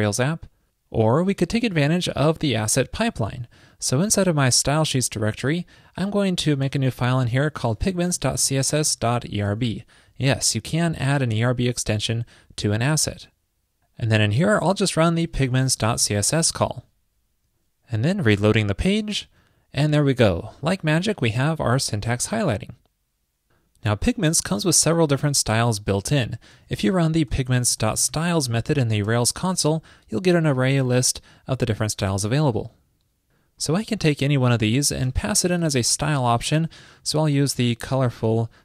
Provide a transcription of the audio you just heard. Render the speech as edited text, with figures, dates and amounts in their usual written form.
Rails app. Or we could take advantage of the asset pipeline. So inside of my style sheets directory, I'm going to make a new file in here called pigments.css.erb. Yes, you can add an ERB extension to an asset. And then in here, I'll just run the pigments.css call. And then reloading the page, and there we go. Like magic, we have our syntax highlighting. Now Pigments comes with several different styles built in. If you run the pigments.styles method in the Rails console, you'll get an array list of the different styles available. So I can take any one of these and pass it in as a style option, so I'll use the colorful